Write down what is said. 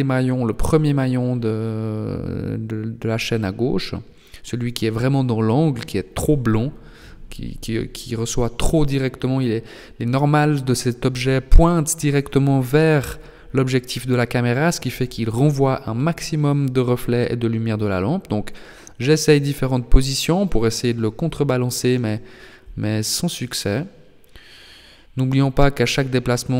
maillon, le premier maillon de la chaîne à gauche, celui qui est vraiment dans l'angle, qui est trop blond, qui reçoit trop directement. Les normales de cet objet pointent directement vers l'objectif de la caméra, ce qui fait qu'il renvoie un maximum de reflets et de lumière de la lampe. Donc j'essaye différentes positions pour essayer de le contrebalancer, mais sans succès. N'oublions pas qu'à chaque déplacement,